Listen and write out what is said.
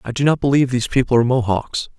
I do not believe these people are Mohawks.